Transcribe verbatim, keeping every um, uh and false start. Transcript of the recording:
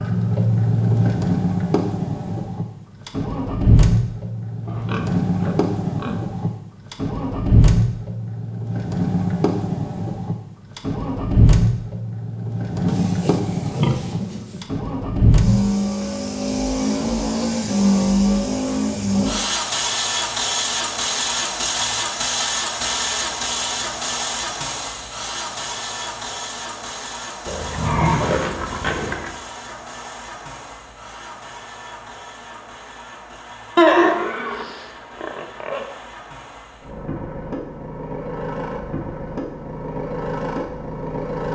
(no speech)